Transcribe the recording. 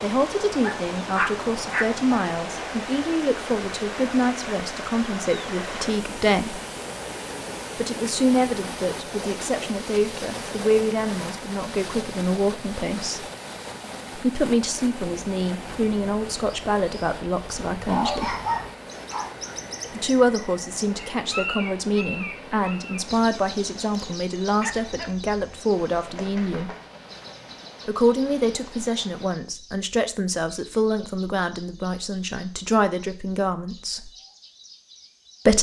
They halted at evening after a course of 30 miles and eagerly looked forward to a good night's rest to compensate for the fatigue of day. But it was soon evident that, with the exception of Deirdre, the wearied animals could not go quicker than a walking pace. He put me to sleep on his knee, crooning an old Scotch ballad about the lochs of our country. The 2 other horses seemed to catch their comrade's meaning, and, inspired by his example, made a last effort and galloped forward after the Indian. Accordingly, they took possession at once, and stretched themselves at full length on the ground in the bright sunshine, to dry their dripping garments.